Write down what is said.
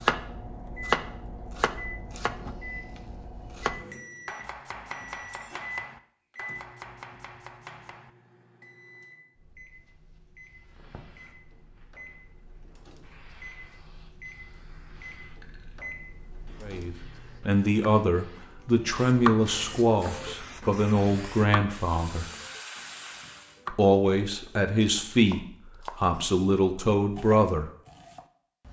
And the other the tremulous squawks of an old grandfather. Always at his feet hops a little toad brother.